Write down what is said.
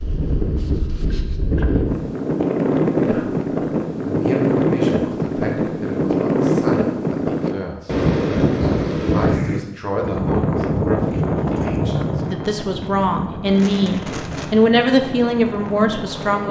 Yeah. Mere recognition of the fact that it was not a sign but the occurrence sufficed to destroy the whole cosmography of the ancients. That this was wrong and mean, and whenever the feeling of remorse was strong